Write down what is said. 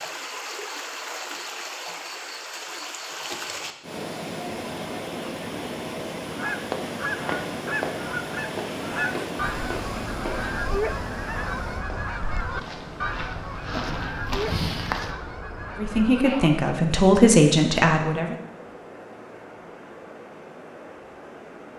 Everything he could think of and told his agent to add whatever